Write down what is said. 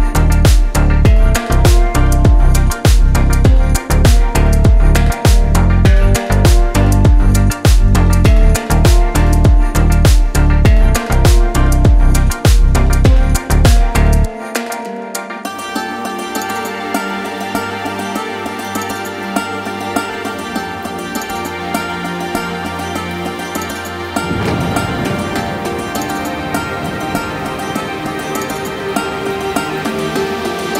(no speech)